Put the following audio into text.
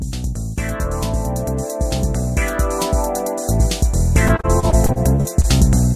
(no speech)